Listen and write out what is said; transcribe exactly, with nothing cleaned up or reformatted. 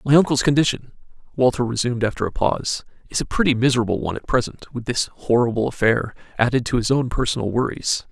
My uncle's condition, Walter resumed after a pause, is a pretty miserable one at present, with this horrible affair added to his own personal worries.